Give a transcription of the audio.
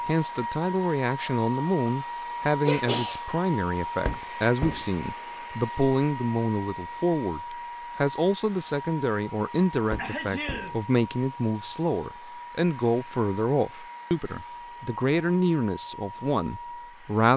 hence the tidal reaction on the Moon having as its primary effect, as we've seen, the pulling the Moon a little forward, has also the secondary or indirect effect of making it move slower and go further off Jupiter, the greater nearness of one, rather